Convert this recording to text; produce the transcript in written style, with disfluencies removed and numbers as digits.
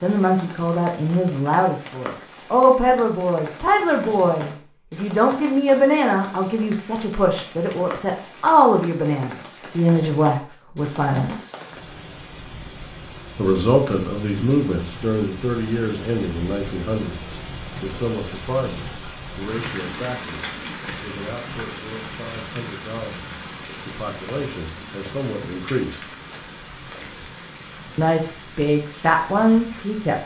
Then the monkey called out in his loudest voice, "Oh, peddler boy, peddler boy! if you don't give me a banana, I'll give you such a push that it will upset all of your bananas." The image of wax was silent. The resultant of these movements during the 30 years ending in 1900 was somewhat surprising. The ratio of factories with an output worth $500 to population has somewhat increased. Nice big fat ones, he kept